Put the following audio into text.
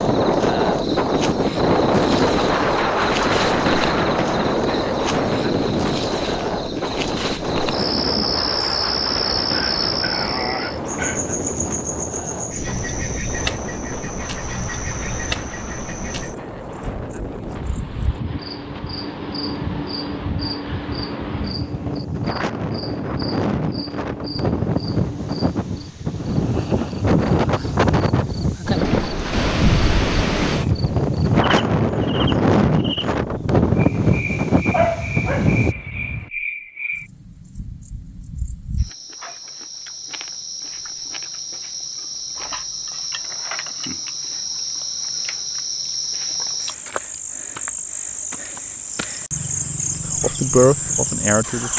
Of the birth of an heir to the